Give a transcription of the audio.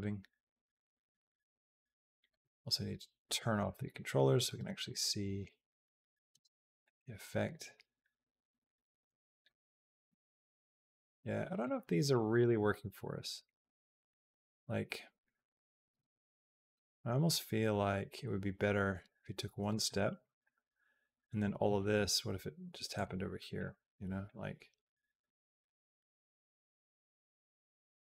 Also need to turn off the controllers so we can actually see the effect. Yeah, I don't know if these are really working for us. Like, I almost feel like it would be better if we took one step and then all of this, what if it just happened over here, you know, like.